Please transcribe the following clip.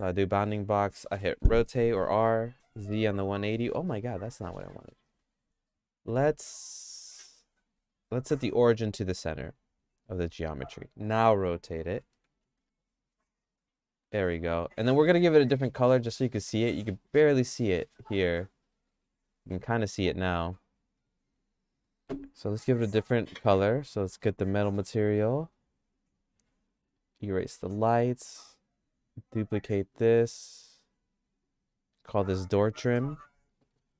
So I do bounding box. I hit rotate or R, Z on the 180. Oh my god, that's not what I wanted. Let's set the origin to the center of the geometry. Now rotate it. There we go. And then we're going to give it a different color just so you can see it. You can barely see it here. You can kind of see it now. So let's give it a different color. So let's get the metal material. Erase the lights. Duplicate this. Call this door trim.